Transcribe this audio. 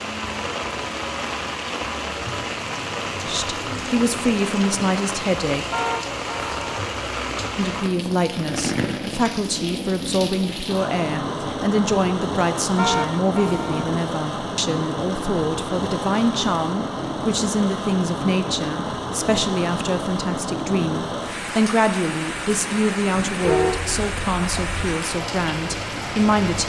He was free from the slightest headache, a degree of lightness, a faculty for absorbing the pure air and enjoying the bright sunshine more vividly than ever. Or thought for the divine charm which is in the things of nature, especially after a fantastic dream. Then gradually this view of the outer world, so calm, so pure, so grand, reminded